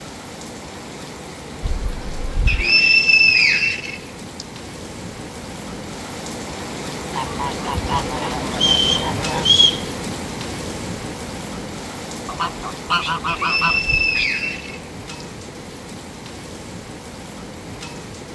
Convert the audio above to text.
(no speech)